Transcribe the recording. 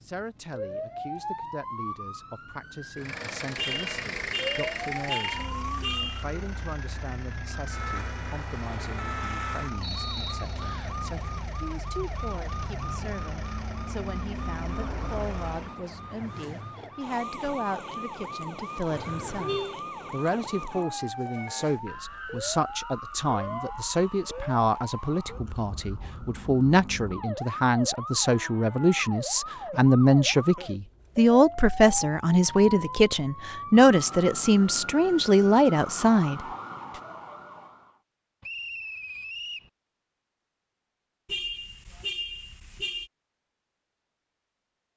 Tsereteli accused the cadet leaders of practicing a centralistic doctrinarism, of failing to understand the necessity of compromising with the Ukrainians, etc., etc. He was too poor to keep a servant, so when he found that the coal hod was empty, he had to go out to the kitchen to fill it himself. The relative forces within the Soviets were such at the time that the Soviets' power as a political party would fall naturally into the hands of the Social Revolutionists and the Mensheviki. The old professor, on his way to the kitchen, noticed that it seemed strangely light outside.